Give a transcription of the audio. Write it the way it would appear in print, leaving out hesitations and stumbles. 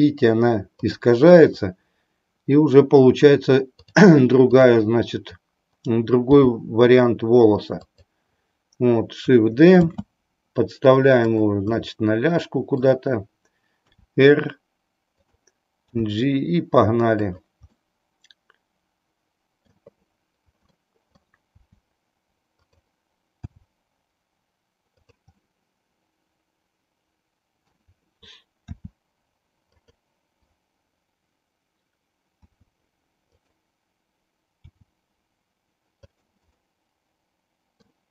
видите, она искажается, и уже получается другая, значит, другой вариант волоса. Вот, Shift-D, подставляем его, значит, на ляжку куда-то, R, G и погнали.